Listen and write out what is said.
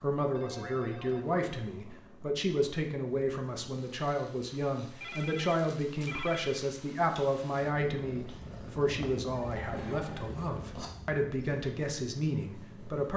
Her mother was a very dear wife to me, but she was taken away from us when the child was young, and the child became precious as the apple of my eye to me, for she was all I had left to love." I'd have begun to guess his meaning, but apart